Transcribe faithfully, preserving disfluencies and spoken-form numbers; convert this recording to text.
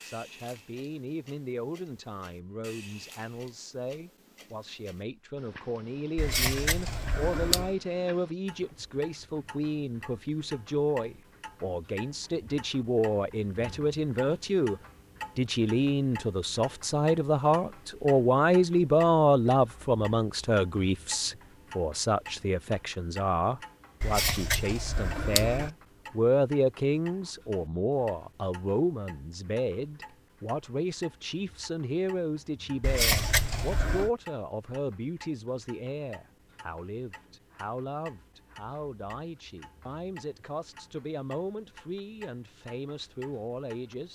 Such have been, even in the olden time, Rhoden's annals say, while she a matron of Cornelia's mien, or the light air of Egypt's graceful queen, profuse of joy. Or gainst it did she war, inveterate in virtue? Did she lean to the soft side of the heart, or wisely bar love from amongst her griefs? For such the affections are. Was she chaste and fair, worthy a king's, or more a Roman's bed? What race of chiefs and heroes did she bear? What daughter of her beauties was the heir? How lived, how loved, how died she? Times it costs to be a moment free and famous through all ages.